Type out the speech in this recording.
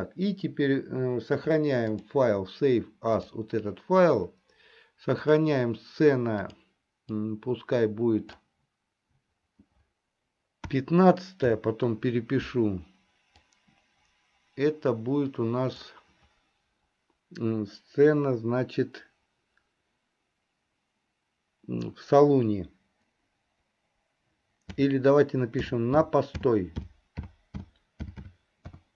И теперь сохраняем файл save as, вот этот файл. Сохраняем сцена, пускай будет 15, потом перепишу. Это будет у нас сцена, значит, в салоне. Или давайте напишем на постой.